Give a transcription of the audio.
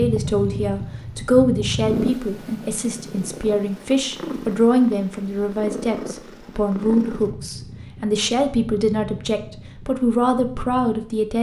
is told here to go with the shelled people and assist in spearing fish or drawing them from the river's depths upon rude hooks. And the shelled people did not object, but were rather proud of the attention